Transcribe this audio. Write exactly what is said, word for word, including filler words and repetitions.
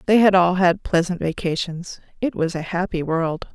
They had all had pleasant vacations. It was a happy world.